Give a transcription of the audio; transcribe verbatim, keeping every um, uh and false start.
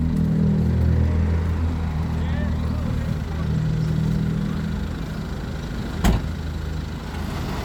(no speech)